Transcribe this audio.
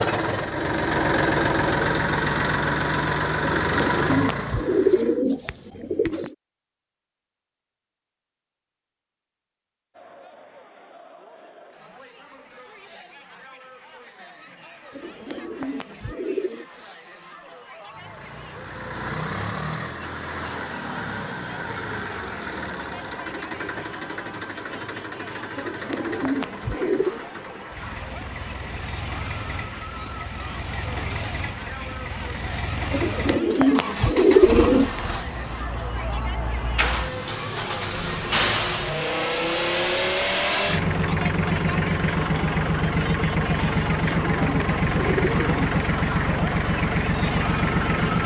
(no speech)